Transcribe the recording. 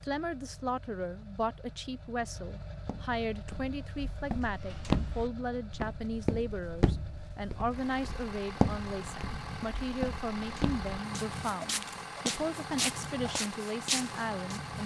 Flemmer the Slaughterer bought a cheap vessel, hired 23 phlegmatic and cold-blooded Japanese laborers, and organized a raid on Laysan. Material for making them were found. Because of an expedition to Laysan Island